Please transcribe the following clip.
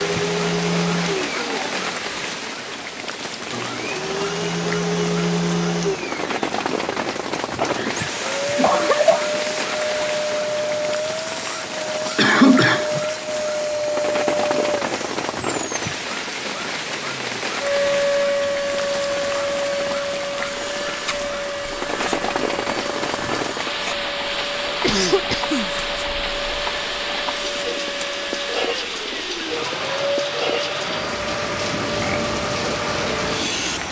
(no speech)